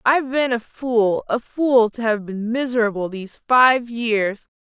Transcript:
I've been a fool to have been miserable these 5 years.